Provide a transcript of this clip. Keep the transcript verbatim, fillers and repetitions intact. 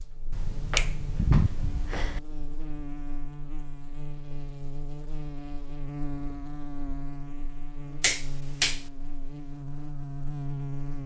(no speech)